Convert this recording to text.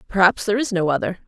Perhaps there is no other.